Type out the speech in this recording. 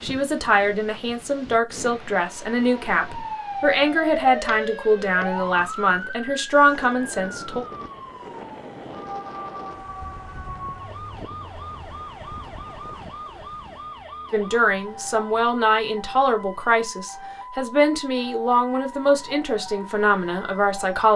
She was attired in a handsome, dark silk dress and a new cap. Her anger had had time to cool down in the last month, and her strong common sense told enduring some well-nigh intolerable crisis has been to me long one of the most interesting phenomena of our psychology.